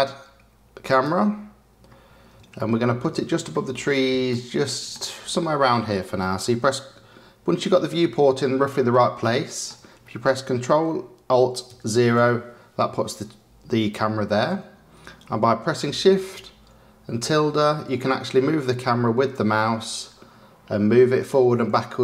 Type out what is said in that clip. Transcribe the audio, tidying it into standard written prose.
camera, and we're going to put it just above the trees, just somewhere around here for now. So you press, once you've got the viewport in roughly the right place, if you press Ctrl-Alt-0, that puts the camera there. And by pressing Shift and tilde, you can actually move the camera with the mouse and move it forward and backwards